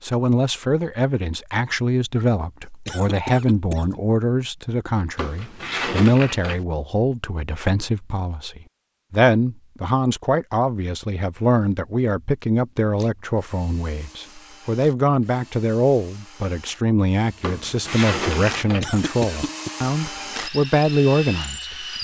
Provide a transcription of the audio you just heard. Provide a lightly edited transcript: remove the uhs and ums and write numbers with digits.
So unless further evidence actually is developed, or the heaven-born orders to the contrary, the military will hold to a defensive policy. Then, the Hans quite obviously have learned that we are picking up their electrophone waves, for they've gone back to their old, but extremely accurate system of directional control. We're badly organized.